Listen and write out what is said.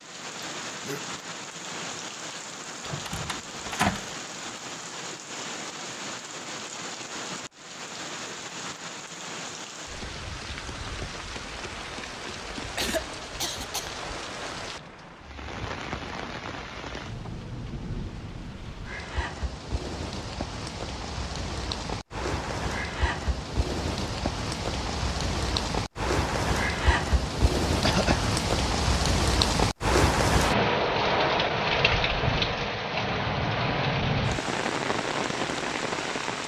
(no speech)